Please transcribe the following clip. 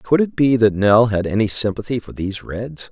Could it be that Nell had any sympathy for these Reds?